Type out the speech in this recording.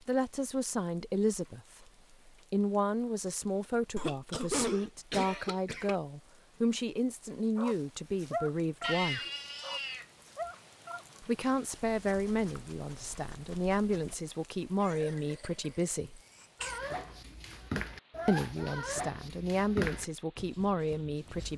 The letters were signed Elizabeth. In one was a small photograph of a sweet, dark-eyed girl, whom she instantly knew to be the bereaved wife. We can't spare very many, you understand, and the ambulances will keep Maury and me pretty busy.